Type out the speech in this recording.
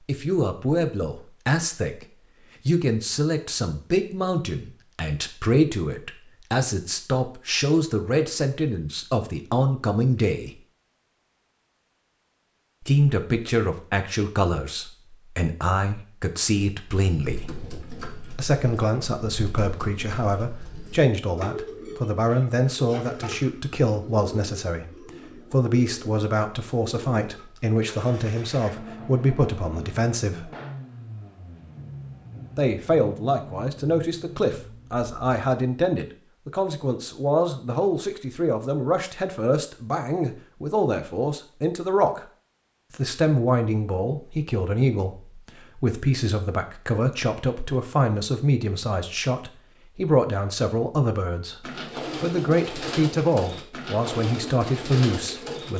If you are Pueblo, Aztec, you can select some big mountain and pray to it, as its top shows the red sentinels of the oncoming day. Teamed a picture of actual colors, and I could see it plainly. A second glance at the superb creature, however, changed all that, for the Baron then saw that to shoot to kill was necessary, for the beast was about to force a fight, in which the hunter himself would be put upon the defensive. They failed likewise to notice the cliff, as I had intended. The consequence was the whole 63 of them rushed headfirst, bang, with all their force, into the rock. With the stem-winding ball he killed an eagle. With pieces of the back cover chopped up to a fineness of medium-sized shot, he brought down several other birds. But the great feat of all was when he started for moose, with